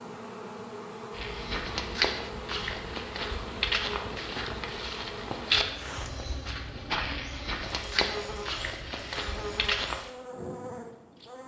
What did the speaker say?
(no speech)